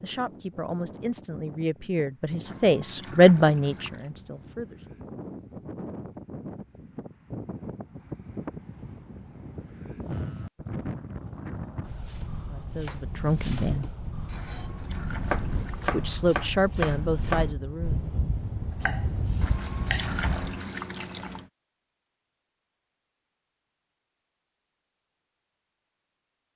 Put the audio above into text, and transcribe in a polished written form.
The shopkeeper almost instantly reappeared, but his face, red by nature, and still further like those of a drunken man, which sloped sharply on both sides of the room.